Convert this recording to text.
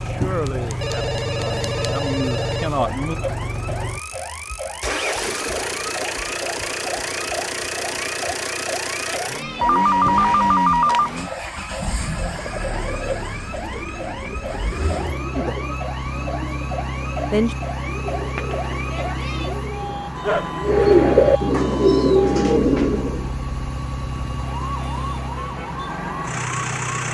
Surely you cannot use it. Then